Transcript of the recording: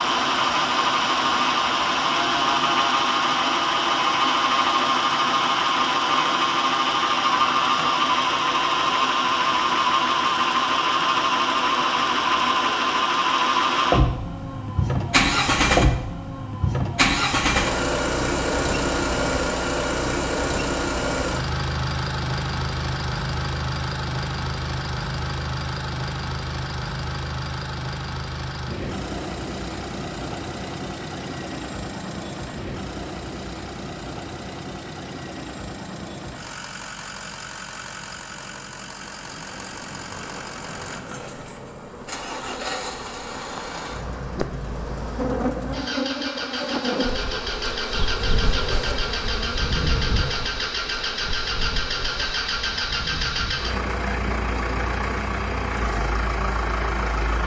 (no speech)